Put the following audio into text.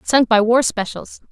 sunk by war specials.